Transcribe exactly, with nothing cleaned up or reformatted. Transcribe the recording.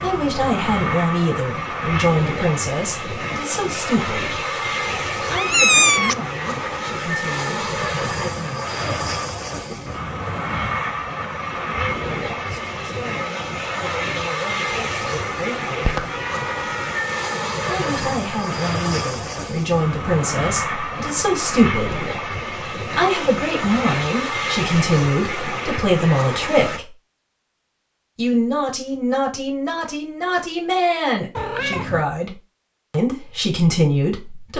I wished I hadn't won either, rejoined the princess. It is so stupid. How did the prince know? She continued, taking a kiss. I wished I hadn't won either, rejoined the princess. It is so stupid. I have a great mind, she continued, to play them all a trick. You naughty, naughty, naughty, naughty man, she cried. And, she continued,